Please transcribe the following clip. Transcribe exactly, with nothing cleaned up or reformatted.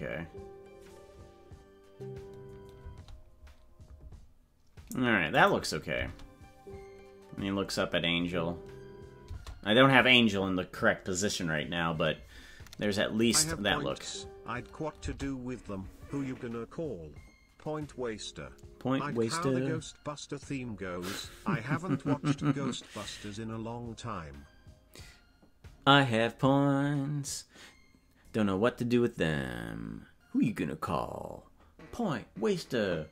Okay. Alright, that looks okay. And he looks up at Angel. I don't have Angel in the correct position right now, but there's at least that points. Look. I'd what to do with them. Who you gonna call? Point Waster. Point like Waster. How the Ghostbuster theme goes. I haven't watched Ghostbusters in a long time. I have points. Don't know what to do with them. Who you gonna call? Point Waster.